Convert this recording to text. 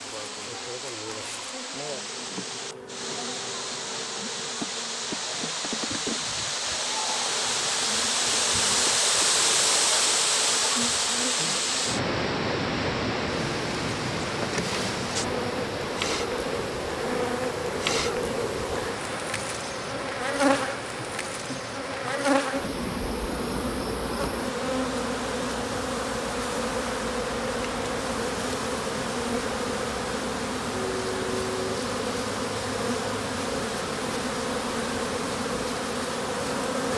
(no speech)